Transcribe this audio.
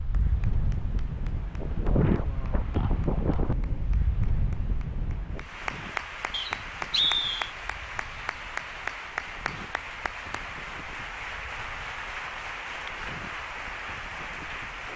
(no speech)